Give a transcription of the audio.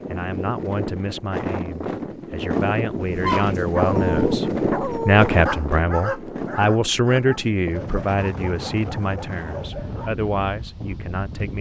and I am not one to miss my aim, as your valiant leader yonder well knows. Now, Captain Bramble, I will surrender to you, provided you accede to my terms. Otherwise, you cannot take me